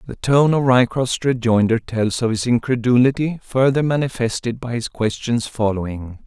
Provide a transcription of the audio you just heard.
The tone of Rycroft's rejoinder tells of his incredulity, further manifested by his questions following.